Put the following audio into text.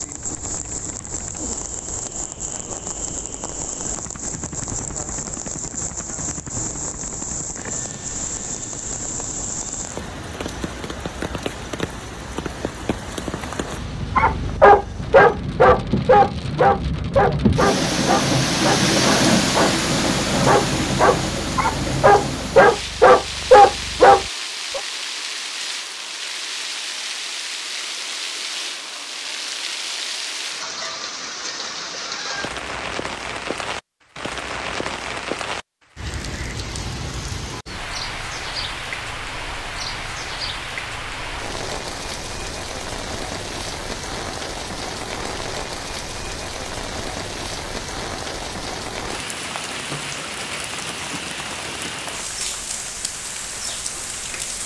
(no speech)